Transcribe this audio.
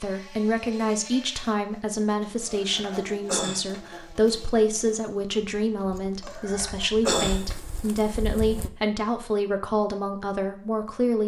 and recognize each time as a manifestation of the dream sensor those places at which a dream element is especially faint, indefinitely and doubtfully recalled among other, more clearly